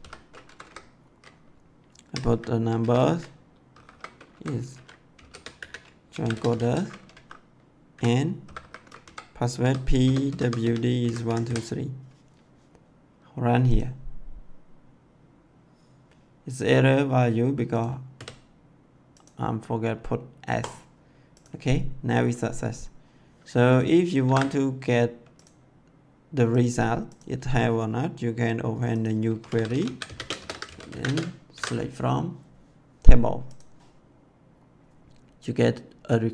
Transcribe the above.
about the numbers is join coders and password pwd is 123. Run here. It's error value because forget put s. Okay, now it's success. So if you want to get the result, it have or not, you can open the new query and select from table. You get a